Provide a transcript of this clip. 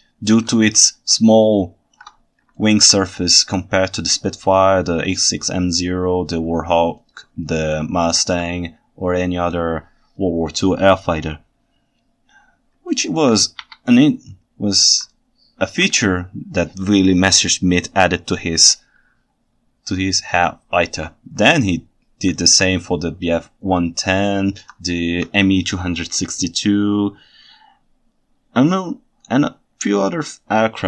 Due to its small wing surface compared to the Spitfire, the H6M0, the Warhawk, the Mustang, or any other World War II airfighter, which was a feature that really Messerschmitt added to his airfighter. Then he did the same for the Bf-110, the Me-262, and a few other aircraft.